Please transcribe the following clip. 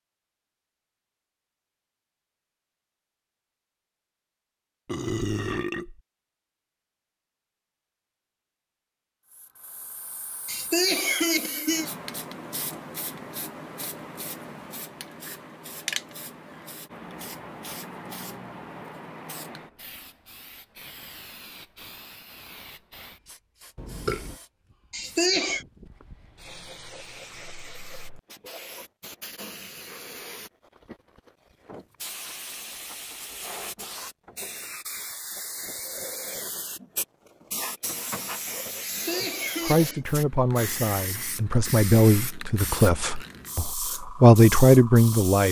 Tries to turn upon my side and press my belly to the cliff, while they try to bring the light